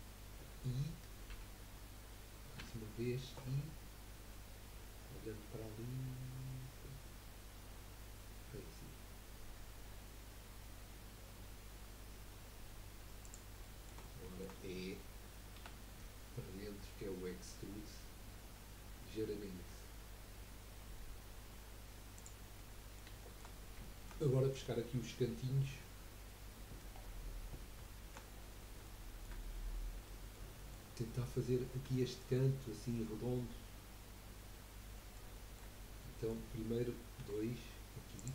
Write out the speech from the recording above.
mais uma vez, olhando para ali, foi assim. Agora para dentro, que é o extrude, ligeiramente. Agora buscar aqui os cantinhos. Tentar fazer aqui este canto assim redondo. Então primeiro 2 aqui.